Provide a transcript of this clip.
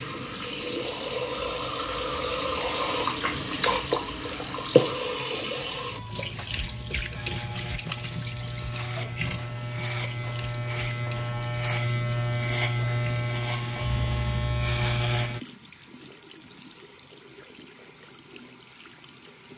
(no speech)